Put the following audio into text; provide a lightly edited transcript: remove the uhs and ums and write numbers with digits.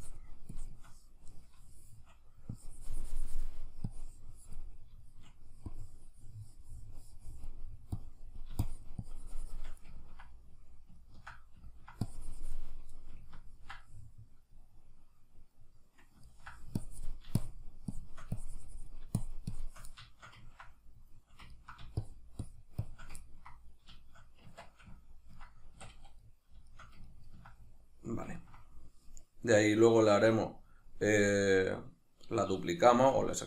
Vale. De ahí luego le haremos, la duplicamos o le sacamos